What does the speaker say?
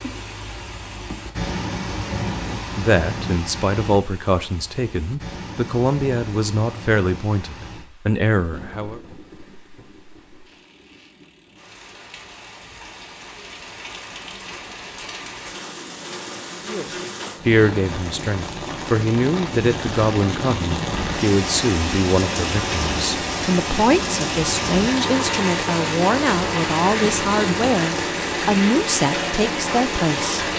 That, in spite of all precautions taken, the Columbiad was not fairly pointed. An error, however. Fear gave him strength, for he knew that if the goblin caught him, he would soon be one of her victims. When the points of this strange instrument are worn out with all this hard wear, a new set takes their place.